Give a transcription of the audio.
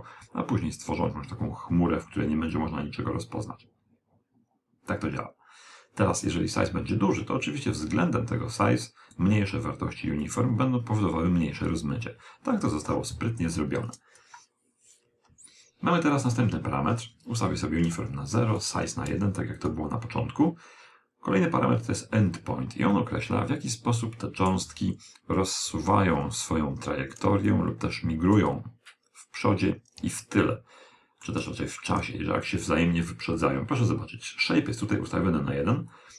a później stworzą jakąś taką chmurę, w której nie będzie można niczego rozpoznać. Tak to działa. Teraz, jeżeli size będzie duży, to oczywiście względem tego size mniejsze wartości uniform będą powodowały mniejsze rozmycie. Tak to zostało sprytnie zrobione. Mamy teraz następny parametr. Ustawię sobie uniform na 0, size na 1, tak jak to było na początku. Kolejny parametr to jest endpoint i on określa, w jaki sposób te cząstki rozsuwają swoją trajektorię lub też migrują w przodzie i w tyle, czy też raczej w czasie, że jak się wzajemnie wyprzedzają. Proszę zobaczyć, shape jest tutaj ustawiony na 1,